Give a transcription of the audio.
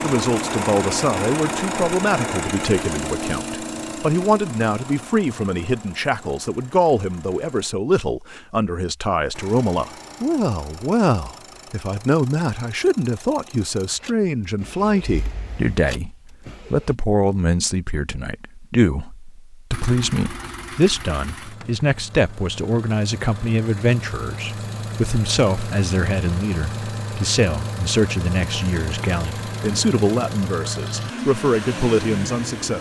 The results to Baldassare were too problematical to be taken into account, but he wanted now to be free from any hidden shackles that would gall him, though ever so little, under his ties to Romola. Well, well, if I'd known that, I shouldn't have thought you so strange and flighty. Dear Daddy, let the poor old men sleep here tonight. Do, to please me. This done, his next step was to organize a company of adventurers, with himself as their head and leader, to sail in search of the next year's galleon. In suitable Latin verses, referring to Politian's unsuccessful